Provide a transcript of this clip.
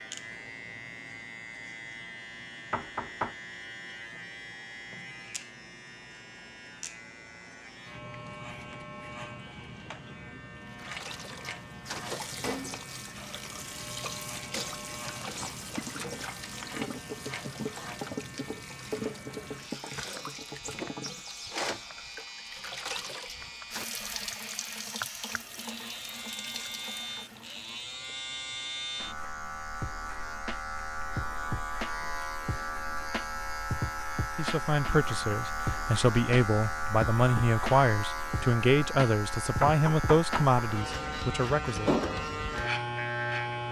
He shall find purchasers, and shall be able, by the money he acquires, to engage others to supply him with those commodities which are requisite